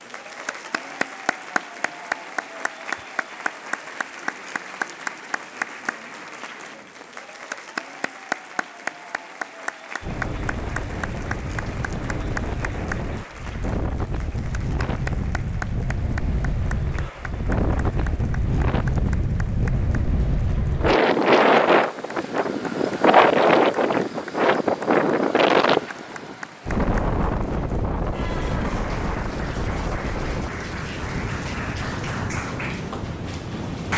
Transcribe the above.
(no speech)